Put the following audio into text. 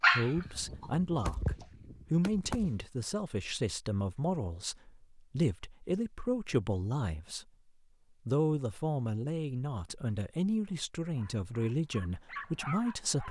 Hobbes and Locke, who maintained the selfish system of morals, lived irreproachable lives. Though the former lay not under any restraint of religion which might support